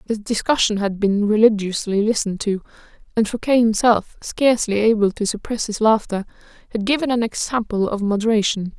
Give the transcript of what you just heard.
The discussion had been religiously listened to, and Fouquet himself, scarcely able to suppress his laughter, had given an example of moderation.